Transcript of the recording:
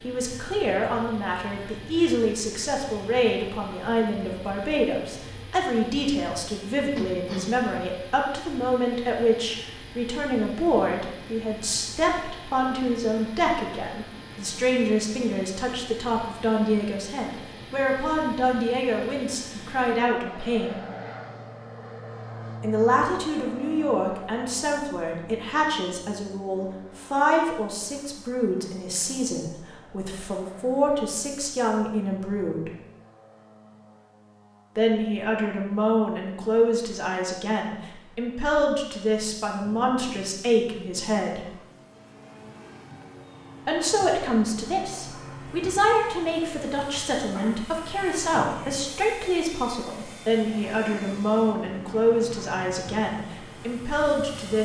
He was clear on the matter of the easily successful raid upon the island of Barbados. Every detail stood vividly in his memory, up to the moment at which, returning aboard, he had stepped onto his own deck again. The stranger's fingers touched the top of Don Diego's head, whereupon Don Diego winced and cried out in pain. In the latitude of New York and southward, it hatches, as a rule, 5 or 6 broods in a season, with from 4 to 6 young in a brood. Then he uttered a moan and closed his eyes again, impelled to this by the monstrous ache in his head. And so it comes to this. We desire to make for the Dutch settlement of Curacao as straightly as possible. Then he uttered a moan and closed his eyes again, impelled to this